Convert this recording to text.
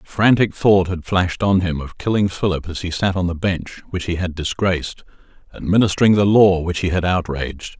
Frantic thought had flashed on him of killing Philip as he sat on the bench which he had disgraced, administering the law which he had outraged.